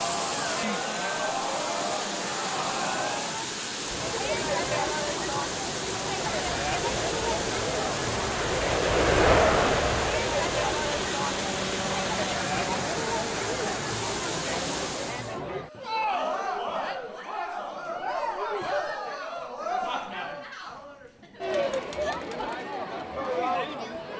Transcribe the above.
(no speech)